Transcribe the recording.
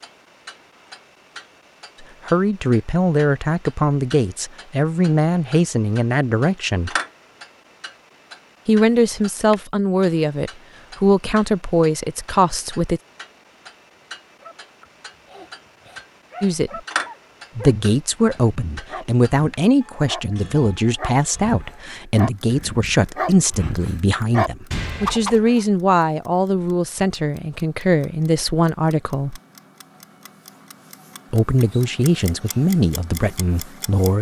hurried to repel their attack upon the gates, every man hastening in that direction. He renders himself unworthy of it, who will counterpoise its costs with its... use it. The gates were opened, and without any question the villagers passed out, and the gates were shut instantly behind them. Which is the reason why all the rules center and concur in this one article. Open negotiations with many of the Breton lords